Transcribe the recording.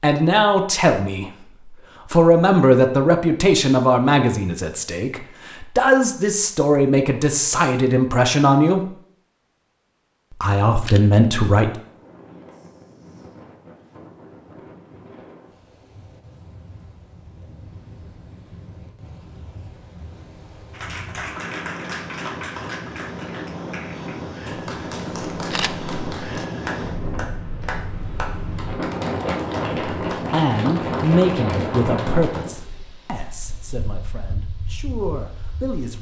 And now tell me, for remember that the reputation of our magazine is at stake, does this story make a decided impression on you? I often meant to write. And making it with a purpose. Yes, said my friend. Sure, Billy is